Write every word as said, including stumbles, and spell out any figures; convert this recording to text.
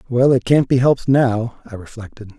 Well, it can't be helped now, I reflected.